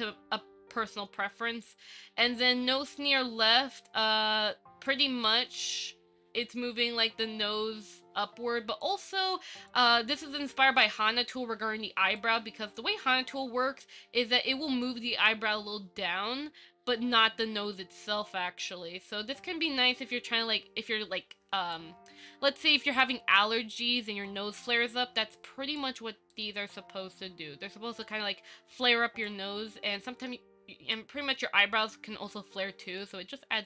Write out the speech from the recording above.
to a personal preference. And then nose near left, pretty much it's moving like the nose upward, but also this is inspired by Hanatool regarding the eyebrow, because the way Hanatool works is that it will move the eyebrow a little down, but not the nose itself actually. So this can be nice if you're trying to like, if you're like, let's say if you're having allergies and your nose flares up, that's pretty much what these are supposed to do. They're supposed to kind of like flare up your nose, and sometimes, and pretty much your eyebrows can also flare too, so it just adds